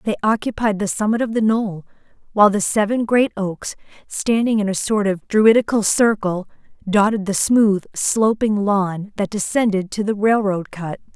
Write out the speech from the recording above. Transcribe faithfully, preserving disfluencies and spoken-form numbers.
They occupied the summit of the knoll, while the seven great oaks, standing in a sort of druidical circle, dotted the smooth, sloping lawn that descended to the railroad cut.